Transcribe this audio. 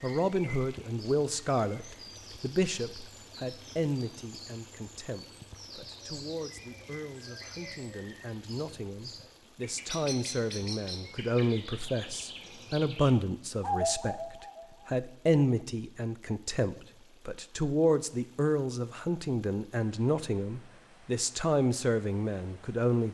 For Robin Hood and Will Scarlet, the bishop had enmity and contempt, but towards the Earls of Huntingdon and Nottingham, this time-serving man could only profess an abundance of respect. Had enmity and contempt, but towards the Earls of Huntingdon and Nottingham, this time-serving man could only